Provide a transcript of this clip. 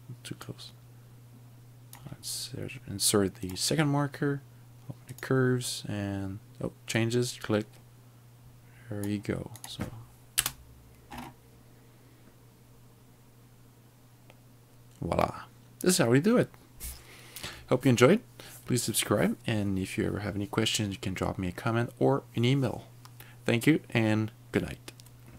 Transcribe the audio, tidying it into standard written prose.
Too close. Let's insert the second marker, open the curves, and changes, click. There you go. So voila. This is how we do it. Hope you enjoyed. Please subscribe, and if you ever have any questions, you can drop me a comment or an email. Thank you, and good night.